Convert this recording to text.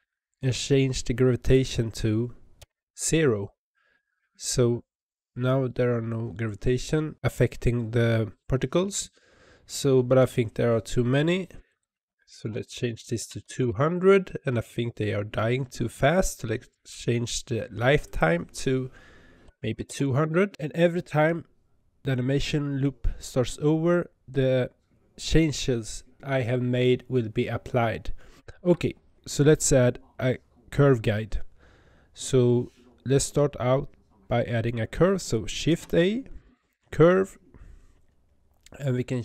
and change the gravitation to 0. So now there are no gravitation affecting the particles. So, but I think there are too many. So let's change this to 200, and I think they are dying too fast. So let's change the lifetime to maybe 200. And every time the animation loop starts over, the changes I have made will be applied. Okay, so let's add a curve guide. So let's start out by adding a curve. So Shift A, curve, and we can